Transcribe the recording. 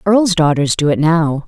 Earl's daughters do it now.